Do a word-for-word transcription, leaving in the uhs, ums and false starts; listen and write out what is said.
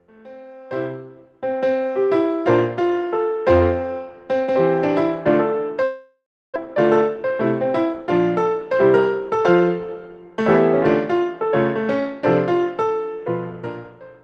(no speech)